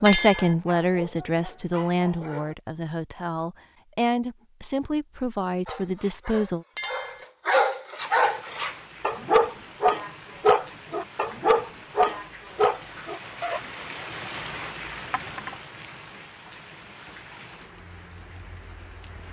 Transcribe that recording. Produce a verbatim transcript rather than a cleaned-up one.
My second letter is addressed to the landlord of the hotel and simply provides for the disposal